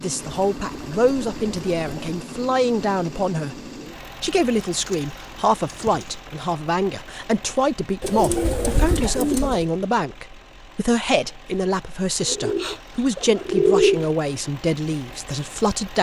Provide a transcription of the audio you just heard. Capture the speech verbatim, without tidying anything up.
This, the whole pack rose up into the air and came flying down upon her. She gave a little scream, half of fright and half of anger, and tried to beat them off, but found herself lying on the bank, with her head in the lap of her sister, who was gently brushing away some dead leaves that had fluttered down